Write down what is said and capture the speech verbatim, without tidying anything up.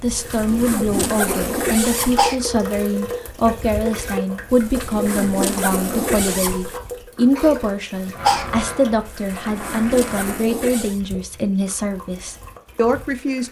The storm would blow over, and the future sovereign of Keral's line would become the more bound to follow the lead, in proportion as the Doctor had undergone greater dangers in his service. York refused